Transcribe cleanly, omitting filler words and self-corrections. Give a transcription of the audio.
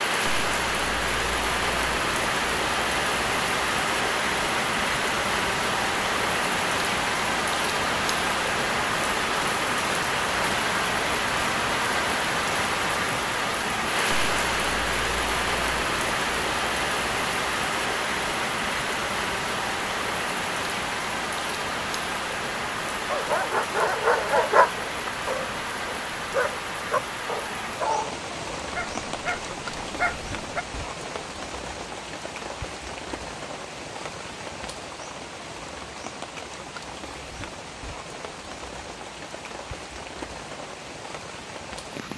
(no speech)